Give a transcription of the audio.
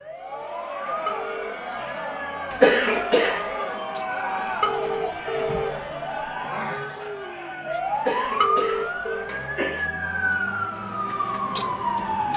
(no speech)